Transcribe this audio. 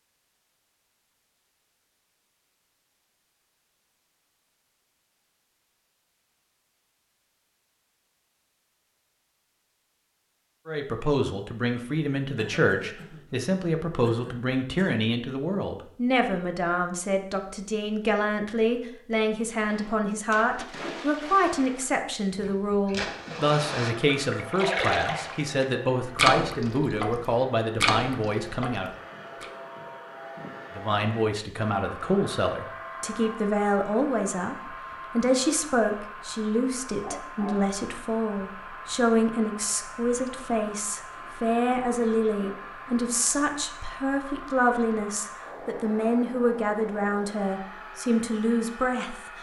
A proposal to bring freedom into the church is simply a proposal to bring tyranny into the world. Never, madame, said Dr. Dean gallantly, laying his hand upon his heart. You are quite an exception to the rule. Thus, as a case of the first class, he said that both Christ and Buddha were called by the divine voice to come out of the coal cellar. To keep the veil always up, and as she spoke, she loosed it and let it fall, showing an exquisite face, fair as a lily, and of such perfect loveliness that the men who were gathered round her seemed to lose breath